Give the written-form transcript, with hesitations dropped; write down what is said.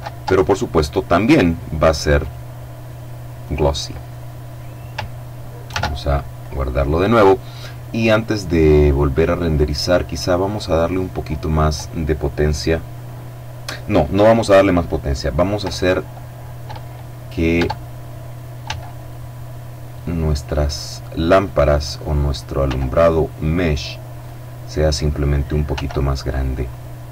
pero por supuesto también va a ser glossy. Vamos a guardarlo de nuevo, y antes de volver a renderizar quizá vamos a darle un poquito más de potencia. No vamos a darle más potencia, vamos a hacer que nuestras lámparas o nuestro alumbrado mesh sea simplemente un poquito más grande.